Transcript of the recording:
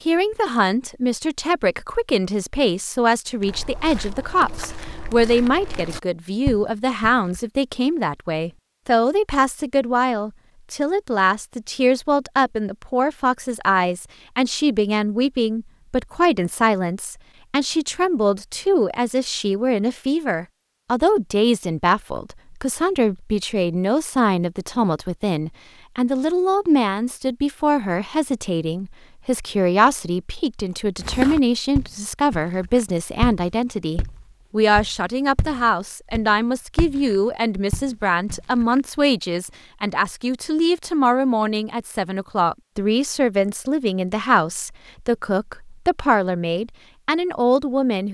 Hearing the hunt, Mr. Tebrick quickened his pace so as to reach the edge of the copse, where they might get a good view of the hounds if they came that way. Though they passed a good while, till at last the tears welled up in the poor fox's eyes, and she began weeping, but quite in silence, and she trembled too as if she were in a fever. Although dazed and baffled, Cassandra betrayed no sign of the tumult within, and the little old man stood before her hesitating, his curiosity piqued into a determination to discover her business and identity. "We are shutting up the house, and I must give you and Mrs. Brandt a month's wages and ask you to leave tomorrow morning at 7 o'clock. 3 servants living in the house, the cook, the parlour maid, and an old woman